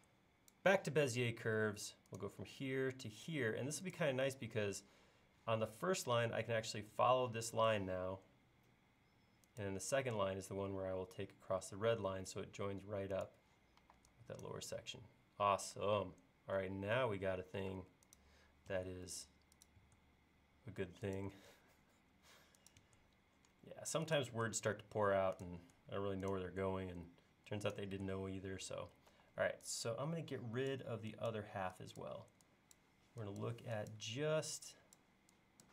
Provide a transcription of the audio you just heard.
Back to Bezier curves, we'll go from here to here, and this will be kind of nice because on the first line I can actually follow this line now, and then the second line is the one where I will take across the red line so it joins right up with that lower section. Awesome. All right, now we got a thing that is a good thing. Yeah, sometimes words start to pour out and I don't really know where they're going, and it turns out they didn't know either. So, all right, so I'm gonna get rid of the other half as well. We're gonna look at just